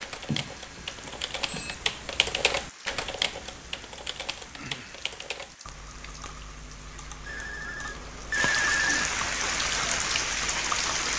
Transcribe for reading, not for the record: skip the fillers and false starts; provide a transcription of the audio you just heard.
(no speech)